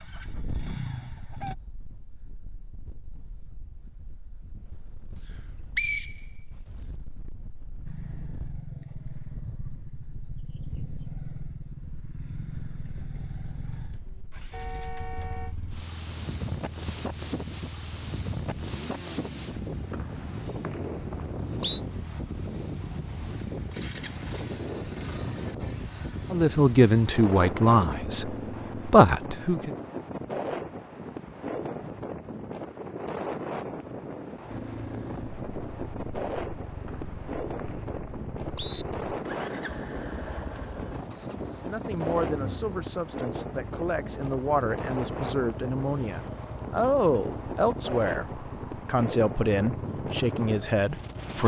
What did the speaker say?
A little given to white lies, but who can... It's nothing more than a silver substance that collects in the water and is preserved in ammonia. Oh, elsewhere, Conseil put in, shaking his head.